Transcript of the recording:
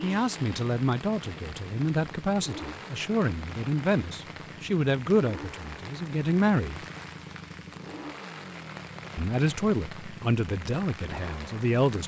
He asked me to let my daughter go to him in that capacity, assuring me that in Venice she would have good opportunities of getting married. And at his toilet, under the delicate hands of the eldest